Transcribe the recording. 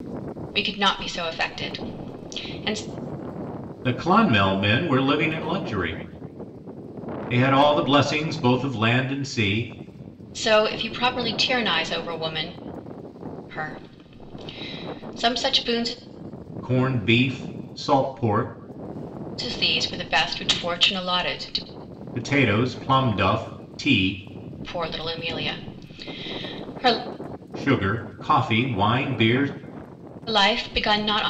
we could not be so affected. And the Clonmel men were living in luxury. They had all the blessings both of land and sea. So if you properly tyrannize over a woman, her, some such boons, corned beef, salt pork, as these were the best which fortune allotted to potatoes, plum duff, tea, poor little Amelia, her sugar, coffee, wine, beer, life begun not